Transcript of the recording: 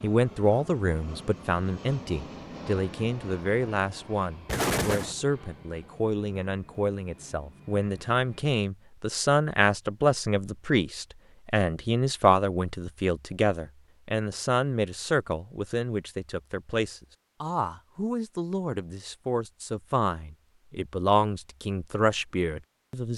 He went through all the rooms but found them empty, till he came to the very last one, where a serpent lay coiling and uncoiling itself. When the time came, the son asked a blessing of the priest, and he and his father went to the field together, and the son made a circle within which they took their places. "Ah, who is the lord of this forest so fine?" "It belongs to King Thrushbeard of his